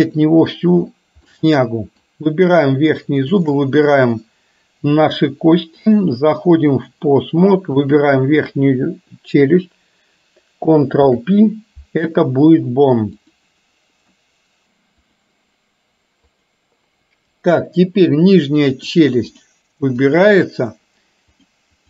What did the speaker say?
от него всю снягу. Выбираем верхние зубы, выбираем наши кости, заходим в POS-мод, выбираем верхнюю челюсть, Ctrl-P, это будет Bone. Так, теперь нижняя челюсть выбирается,